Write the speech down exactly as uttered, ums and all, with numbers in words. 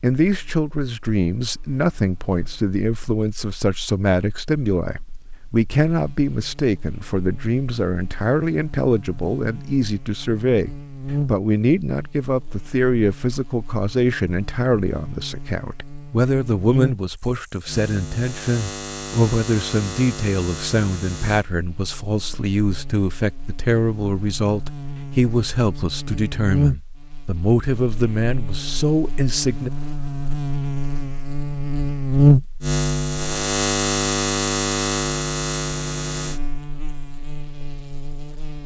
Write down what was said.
In these children's dreams, nothing points to the influence of such somatic stimuli. We cannot be mistaken, for the dreams are entirely intelligible and easy to survey. But we need not give up the theory of physical causation entirely on this account. Whether the woman was pushed of set intention, or whether some detail of sound and pattern was falsely used to effect the terrible result, he was helpless to determine. The motive of the man was so insignificant.